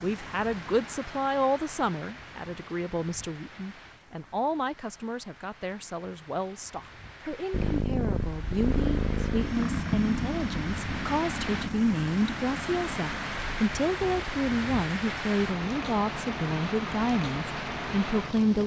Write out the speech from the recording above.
"We've had a good supply all the summer," added agreeable Mr. Wheaton, "and all my customers have got their cellars well stocked." Her incomparable beauty, sweetness, and intelligence caused her to be named Graciosa, until there appeared one who carried a little box adorned with diamonds, and proclaimed